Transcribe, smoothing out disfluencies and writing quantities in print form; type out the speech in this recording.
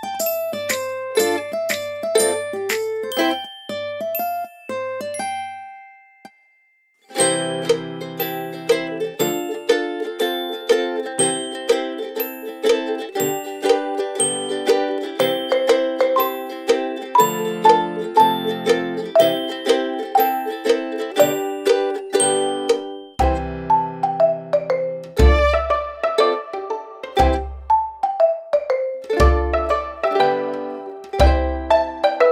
(no speech)